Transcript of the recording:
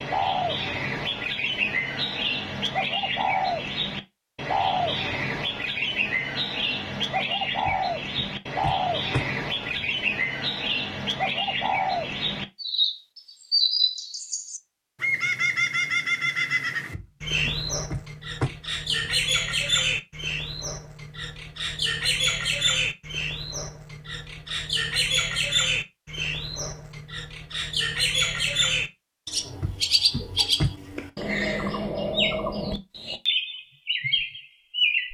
(no speech)